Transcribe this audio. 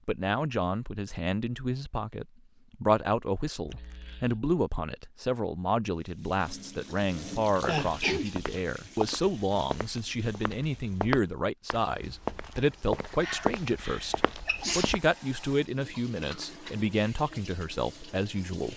But now John put his hand into his pocket, brought out a whistle, and blew upon it several modulated blasts that rang far across the heated air. It was so long since she had been anything near the right size that it felt quite strange at first, but she got used to it in a few minutes, and began talking to herself as usual.